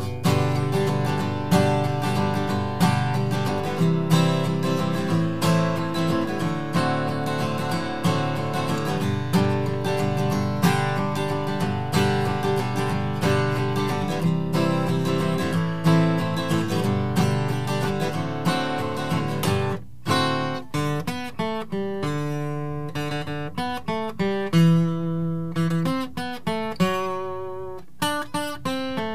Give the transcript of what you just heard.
(no speech)